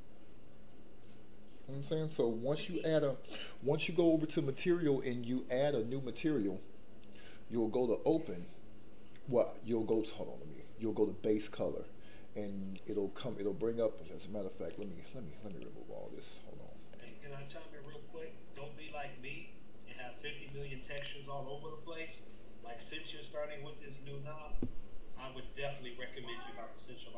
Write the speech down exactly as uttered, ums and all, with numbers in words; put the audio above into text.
You know what I'm saying? So once you add a, once you go over to material and you add a new material, you'll go to open. Well, you'll go to, hold on, let me, you'll go to base color, and it'll come, it'll bring up, as a matter of fact, let me, let me, let me remove all this, hold on. Hey, can I chime in real quick? Don't be like me and have fifty million textures all over the place. Like, since you're starting with this new knob, I would definitely recommend you have Essential